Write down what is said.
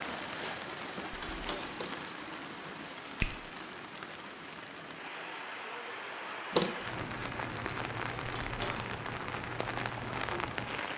(no speech)